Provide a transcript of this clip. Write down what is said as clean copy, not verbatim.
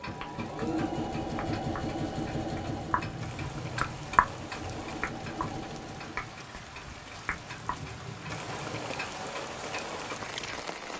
(no speech)